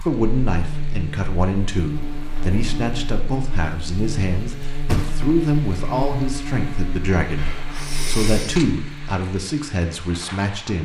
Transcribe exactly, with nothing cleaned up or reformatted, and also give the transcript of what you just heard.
a wooden knife and cut one in two. Then he snatched up both halves in his hands and threw them with all his strength at the dragon, so that two out of the six heads were smashed in.